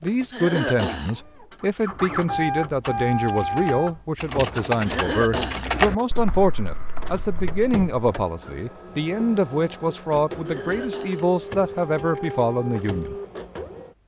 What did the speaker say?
These good intentions, if it be conceded that the danger was real which it was designed to avert, were most unfortunate, as the beginning of a policy, the end of which was fraught with the greatest evils that have ever befallen the Union.